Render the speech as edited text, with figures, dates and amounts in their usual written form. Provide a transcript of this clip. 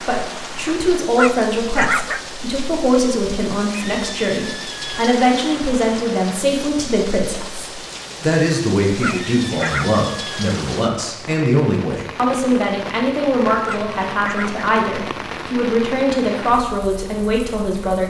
But true to its old friend's request, he took the horses with him on his next journey, and eventually presented them safely to the princess. That is the way people do fall in love, nevertheless, and the only way. Promising that if anything remarkable had happened to either, he would return to the crossroads and wait till his brother